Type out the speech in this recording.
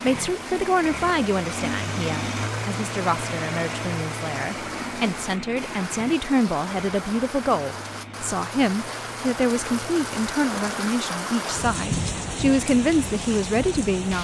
Made straight for the corner flag, you understand, he added, as Mr. Rossiter emerged from his lair, and centered, and Sandy Turnbull headed a beautiful goal. Saw him, that there was complete internal recognition on each side. She was convinced that he was ready to be acknowledged